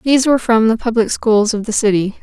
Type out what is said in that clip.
These were from the public schools of the city.